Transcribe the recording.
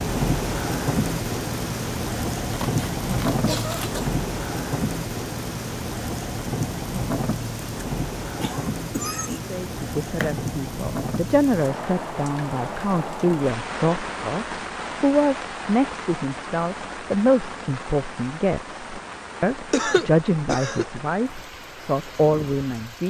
The general sat down by Count William Proctor, who was, next to himself, the most important guest. Judging by his wife, thought all women